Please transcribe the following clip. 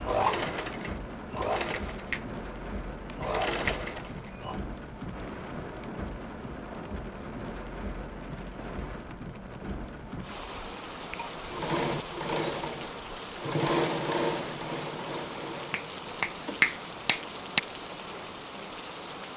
(no speech)